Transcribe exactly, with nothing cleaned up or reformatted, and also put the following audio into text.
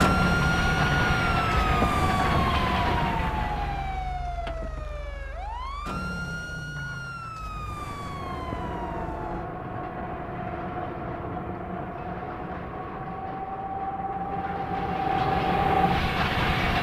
(no speech)